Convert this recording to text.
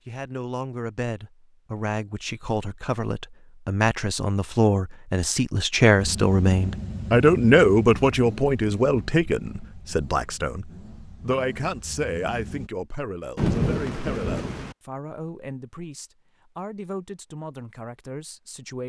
He had no longer a bed, a rag which she called her coverlet, a mattress on the floor, and a seatless chair still remained. "I don't know but what your point is well taken," said Blackstone. "Though I can't say I think your parallels are very parallel." Pharaoh and the Priest are devoted to modern characters, situated